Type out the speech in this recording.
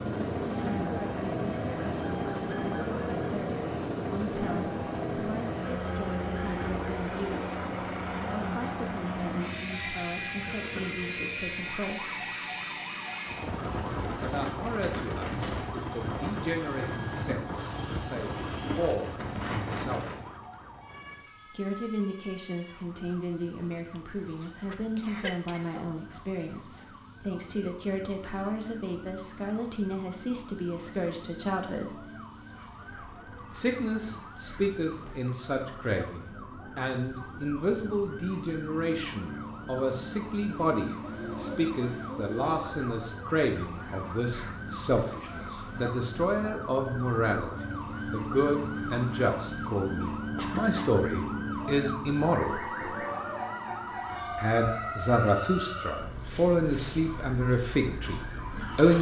But a horror to us is the degenerate sense to say all is salvageable. Curative indications contained in the American Provings have been confirmed by my own experience. Thanks to the curative powers of Apis, scarlatina has ceased to be a scourge to childhood. Sickness speaketh in such craving, and invisible degeneration of a sickly body speaketh the larcenous craving of this selfishness. The destroyer of morality, the good and just call me. My story is immoral. Had Zarathustra fallen asleep under a fig tree, owing